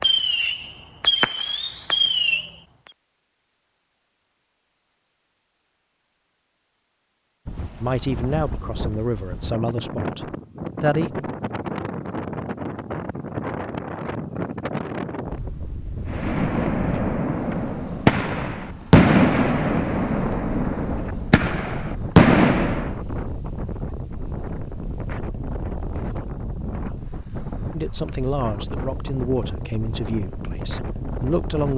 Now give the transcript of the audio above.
Might even now be crossing the river at some other spot. Daddy? Something large that rocked in the water came into view, please, and looked along